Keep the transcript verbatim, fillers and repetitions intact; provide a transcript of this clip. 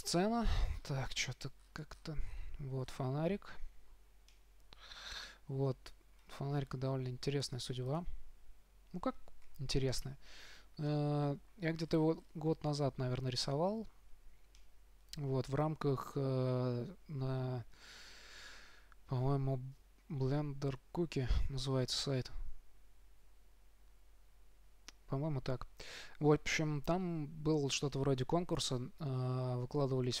сцена. Так, что-то как-то... Вот фонарик. Вот. Фонарика довольно интересная судьба. Ну как интересная? Я где-то его год назад, наверное, рисовал. Вот, в рамках на, по-моему, Blender Cookie называется сайт. По-моему, так. В общем, там было что-то вроде конкурса. Выкладывались